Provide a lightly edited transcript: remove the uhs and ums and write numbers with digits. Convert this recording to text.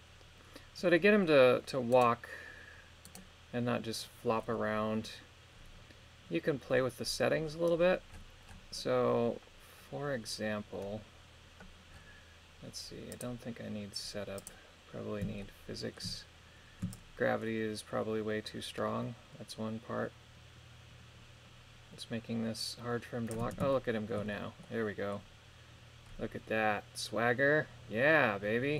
So to get him to walk and not just flop around, you can play with the settings a little bit. So for example, let's see, I don't think I need setup. Probably need physics. Gravity is probably way too strong. That's one part. It's making this hard for him to walk. Oh, look at him go now. There we go. Look at that. Swagger. Yeah, baby.